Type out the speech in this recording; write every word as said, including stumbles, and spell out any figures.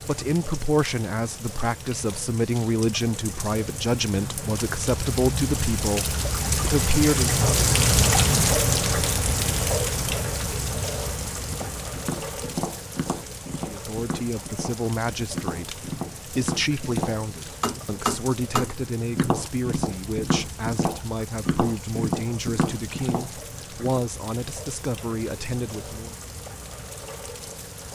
but in proportion as the practice of submitting religion to private judgment was acceptable to the people, it appeared as of the civil magistrate is chiefly founded. Monks were detected in a conspiracy which, as it might have proved more dangerous to the king, was, on its discovery, attended with more